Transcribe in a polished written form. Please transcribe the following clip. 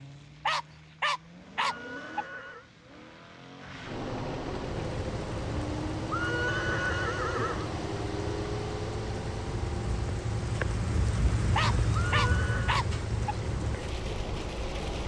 (no speech)